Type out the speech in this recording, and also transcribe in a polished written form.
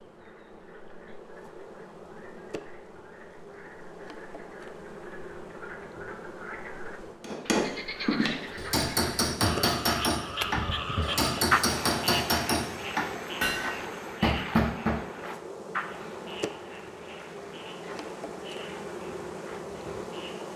(no speech)